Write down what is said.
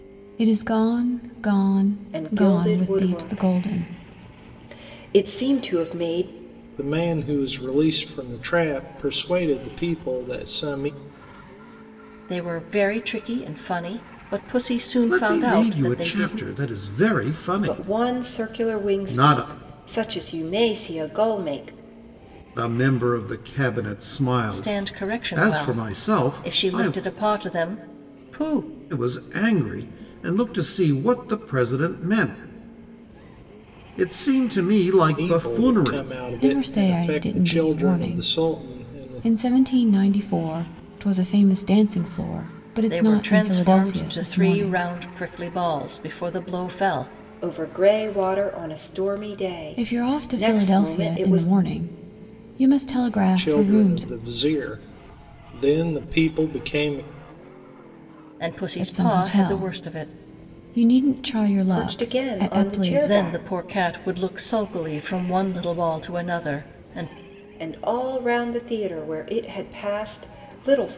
It is gone, gone, and gone with Thebes the golden. It seemed to have made the man who was released from the trap persuaded the people that they were very tricky and funny, but Pussy soon found out that they didn't. Let me read you a chapter that is very funny. But one circular wingspan, such as you may see a gull make. A member of the cabinet smiled. Stand correction well. As for myself, if she lifted a paw to them, pooh. I was angry and looked to see what the president meant. It seemed to me like buffoonery. Never say I didn't give warning. In 1794, 'twas a famous dancing floor, but it's not in Philadelphia. They were transformed into 3 round prickly balls before the blow fell. Over gray water on a stormy day. If you're off to Philadelphia in the morning, you must telegraph for rooms. The vizier. Then the people became. And Pussy's paw had the worst of it. You needn't try your luck again at Epley's. Then the poor cat would look sulkily from one little ball to another, and all round the theater where it had passed, little